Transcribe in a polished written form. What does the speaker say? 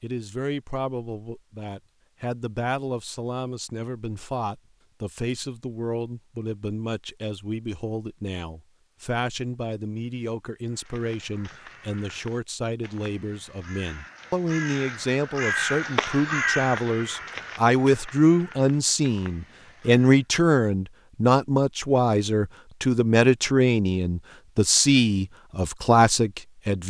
it is very probable that, had the Battle of Salamis never been fought, the face of the world would have been much as we behold it now, fashioned by the mediocre inspiration and the short-sighted labors of men. Following the example of certain prudent travelers, I withdrew unseen and returned, not much wiser, to the Mediterranean, the sea of classic adventure.